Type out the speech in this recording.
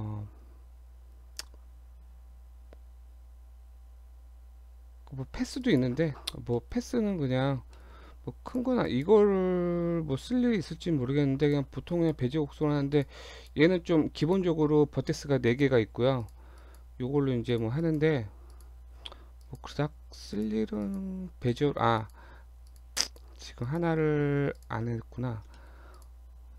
뭐 패스도 있는데 뭐 패스는 그냥 뭐 큰거나 이거를 뭐 쓸 일이 있을지 모르겠는데 그냥 보통 그냥 배지 곡선을 하는데 얘는 좀 기본적으로 버텍스가 4개가 있고요. 요걸로 이제 뭐 하는데 뭐 그닥 쓸 일은 배지로 지금 하나를 안 했구나.